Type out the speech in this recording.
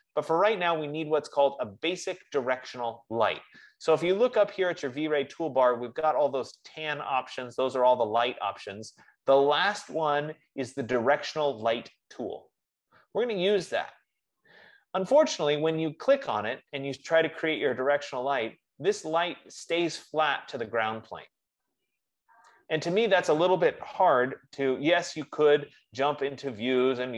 But for right now, we need what's called a basic directional light. So if you look up here at your V-Ray toolbar, we've got all those tan options. Those are all the light options. The last one is the directional light tool. We're going to use that. Unfortunately, when you click on it and you try to create your directional light, this light stays flat to the ground plane. And to me, that's a little bit hard to, yes, you could jump into views and